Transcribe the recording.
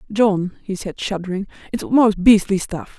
"John," he said, shuddering, "it's most beastly stuff.